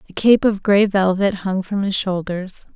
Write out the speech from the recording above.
A cape of gray velvet hung from his shoulders.